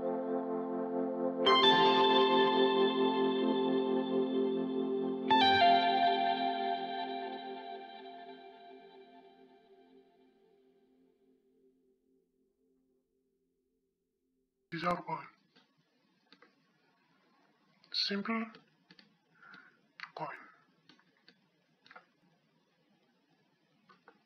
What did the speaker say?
These are all simple coin.